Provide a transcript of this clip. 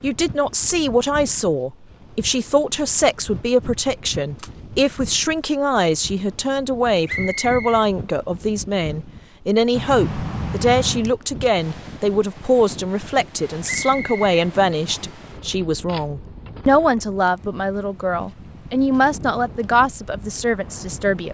You did not see what I saw. If she thought her sex would be a protection, if with shrinking eyes she had turned away from the terrible anger of these men, in any hope that ere she looked again they would have paused and reflected and slunk away and vanished, she was wrong. No one to love but my little girl, and you must not let the gossip of the servants disturb you.